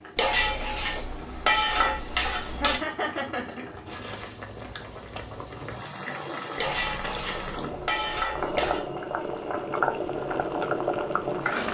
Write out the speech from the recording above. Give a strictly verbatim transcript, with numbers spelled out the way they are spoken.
(no speech)